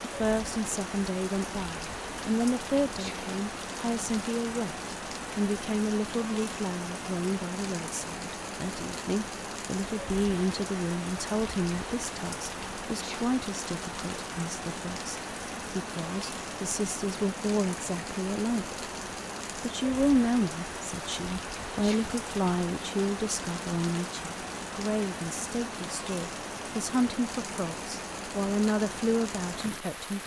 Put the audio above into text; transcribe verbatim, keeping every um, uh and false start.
The first and second day went by, and when the third day came, Hyacinthia wept, and became a little blue flower growing by the roadside. That evening the little bee entered the room and told him that this task was quite as difficult as the first, because the sisters were all exactly alike. "But you will know me," said she, "by a little fly which you will discover on my cheek. A grave and stately stork was hunting for frogs, while another flew about and kept him